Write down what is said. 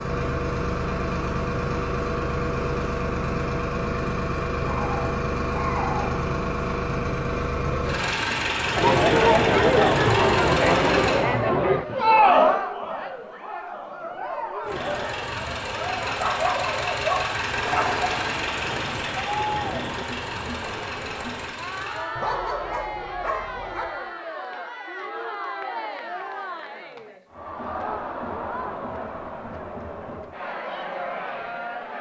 (no speech)